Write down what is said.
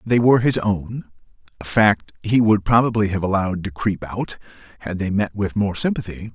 They were his own, a fact he would probably have allowed to creep out had they met with more sympathy.